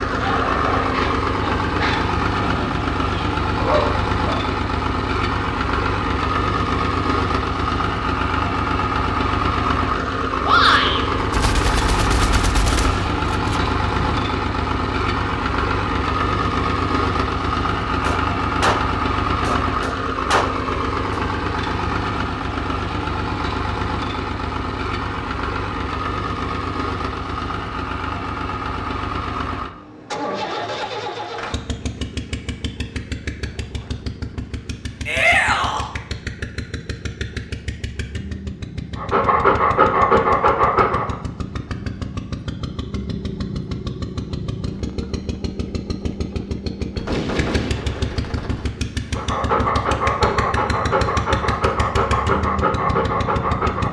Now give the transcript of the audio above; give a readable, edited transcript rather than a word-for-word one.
(no speech)